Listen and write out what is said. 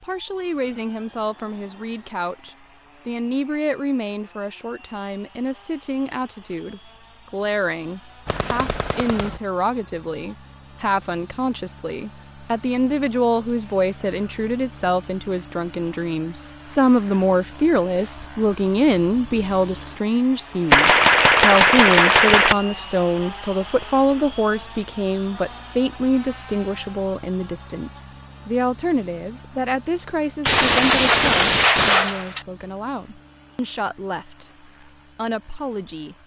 Partially raising himself from his reed couch, the inebriate remained for a short time in a sitting attitude, glaring, half interrogatively, half unconsciously, at the individual whose voice had intruded itself into his drunken dreams. Some of the more fearless, looking in, beheld a strange scene. Calhoun stood upon the stones till the footfall of the horse became but faintly distinguishable in the distance. The alternative that at this crisis presented itself was never spoken aloud. Shot left. An apology